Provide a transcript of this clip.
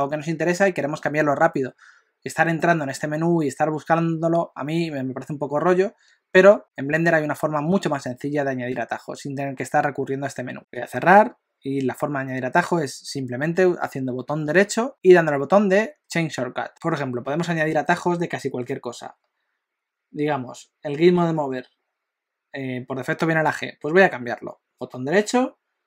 que nos interesa y queremos cambiarlo rápido. Estar entrando en este menú y estar buscándolo a mí me parece un poco rollo, pero en Blender hay una forma mucho más sencilla de añadir atajos sin tener que estar recurriendo a este menú. Voy a cerrar y la forma de añadir atajo es simplemente haciendo botón derecho y dándole al botón de Change Shortcut. Por ejemplo, podemos añadir atajos de casi cualquier cosa. Digamos, el gizmo de mover por defecto viene a la G, pues voy a cambiarlo. Botón derecho